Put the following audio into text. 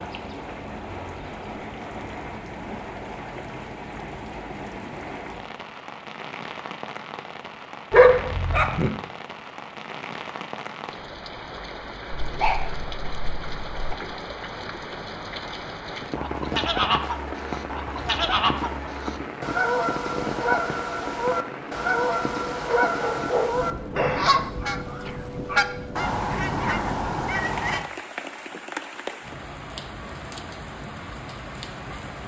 (no speech)